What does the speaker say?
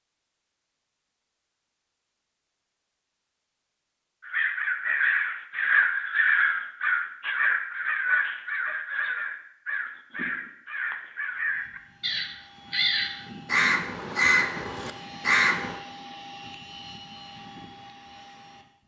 (no speech)